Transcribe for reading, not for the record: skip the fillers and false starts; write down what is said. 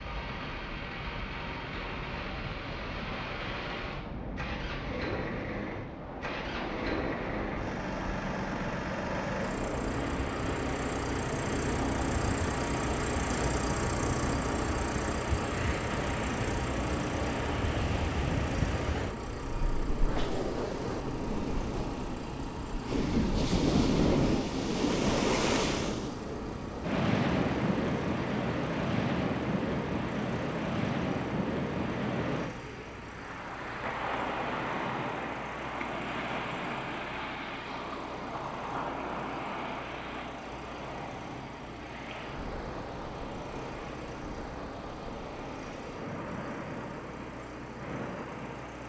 (no speech)